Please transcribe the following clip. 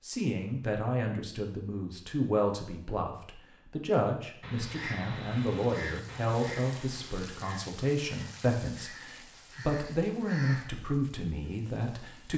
Seeing that I understood the moves too well to be bluffed, the Judge, Mr. Camp, and the lawyer held a whispered consultation seconds, but they were enough to prove to me that to